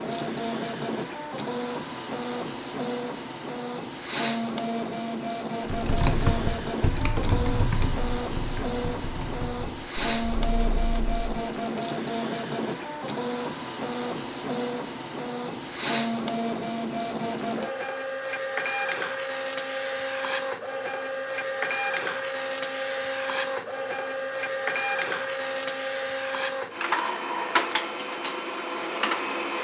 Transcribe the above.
(no speech)